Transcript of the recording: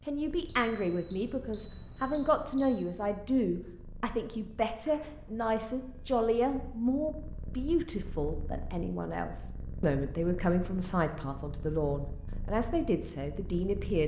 Can you be angry with me because, having got to know you as I do, I think you better, nicer, jollier, more beautiful than anyone else? At the moment they were coming from a side path onto the lawn, and as they did so, the Dean appeared